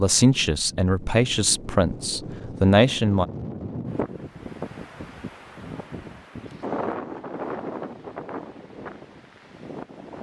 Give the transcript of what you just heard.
licentious and rapacious prince, the nation might